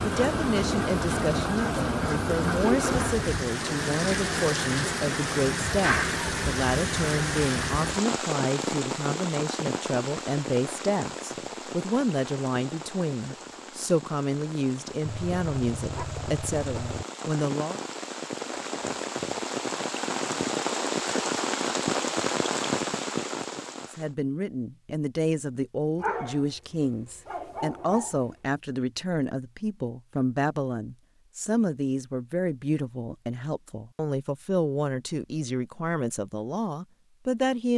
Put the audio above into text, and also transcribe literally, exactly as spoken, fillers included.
The definition and discussion of them refer more specifically to one of the portions of the great staff, the latter term being often applied to the combination of treble and bass staffs, with one ledger line between, so commonly used in piano music, et cetera. When the law had been written in the days of the old Jewish kings, and also after the return of the people from Babylon. Some of these were very beautiful and helpful, only fulfill one or two easy requirements of the law, but that he